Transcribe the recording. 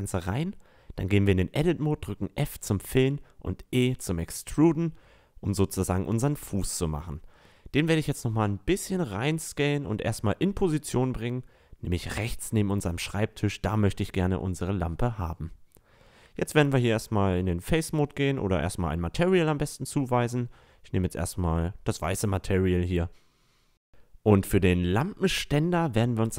Ganze rein. Dann gehen wir in den Edit-Mode, drücken F zum Fillen und E zum Extruden, um sozusagen unseren Fuß zu machen. Den werde ich jetzt nochmal ein bisschen reinscalen und erstmal in Position bringen, nämlich rechts neben unserem Schreibtisch, da möchte ich gerne unsere Lampe haben. Jetzt werden wir hier erstmal in den Face-Mode gehen oder erstmal ein Material am besten zuweisen. Ich nehme jetzt erstmal das weiße Material hier. Und für den Lampenständer werden wir uns